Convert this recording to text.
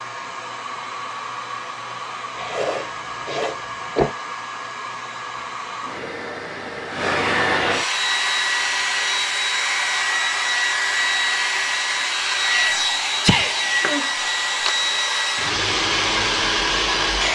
(no speech)